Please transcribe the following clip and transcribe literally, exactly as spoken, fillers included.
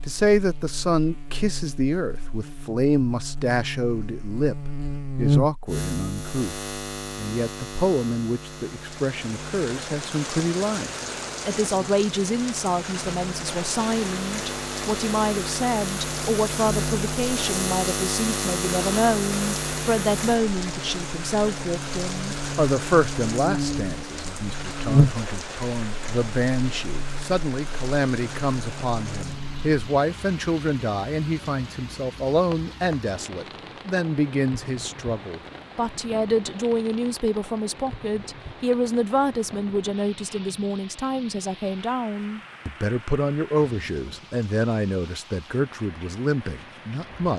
To say that the sun kisses the earth with flame-mustachioed lip is awkward and uncouth, and yet the poem in which the expression occurs has some pretty lines. At this outrageous insult, Mister Menzies was silent. What he might have said, or what further provocation he might have received may be never known, for at that moment the chief himself walked in. Are the first and last stanzas of Mister Todhunter's poem, The Banshee. Suddenly, calamity comes upon him. His wife and children die, and he finds himself alone and desolate. Then begins his struggle. But, he added, drawing a newspaper from his pocket, here is an advertisement which I noticed in this morning's Times as I came down. Better put on your overshoes. And then I noticed that Gertrude was limping. Not much.